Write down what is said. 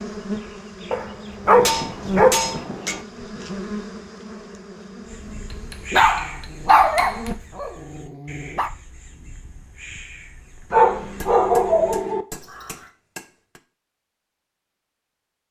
(no speech)